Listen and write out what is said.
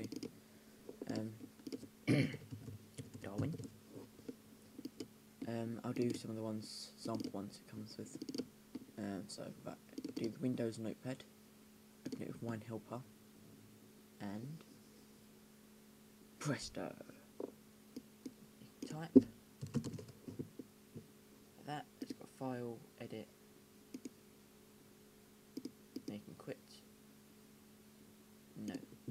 Darwin. I'll do some of the sample ones it comes with. So do the Windows Notepad, open it with Wine Helper, and presto. Type that. It's got File, Edit, Make and Quit. No.